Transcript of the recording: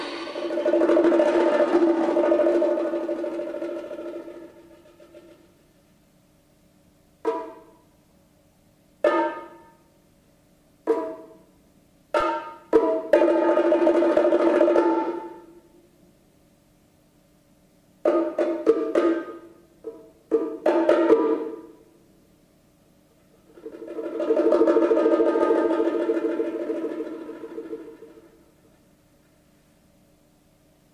(no speech)